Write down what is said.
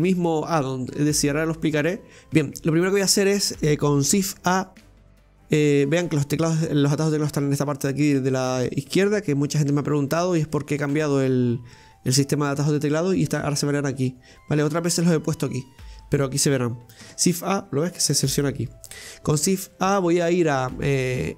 mismo addon, es decir, ahora lo explicaré. Bien, lo primero que voy a hacer es con Shift A. Vean que los atajos de teclado están en esta parte de aquí de la izquierda, que mucha gente me ha preguntado, y es porque he cambiado el sistema de atajos de teclado y ahora se verán aquí. Vale, otras veces los he puesto aquí, pero aquí se verán. Shift A, lo ves que se selecciona aquí. Con Shift A voy a ir a